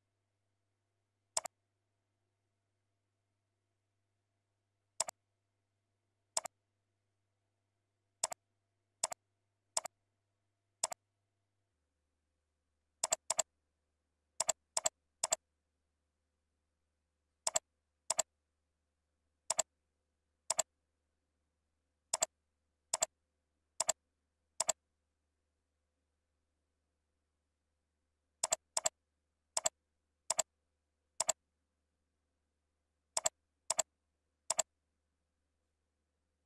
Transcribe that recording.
(no speech)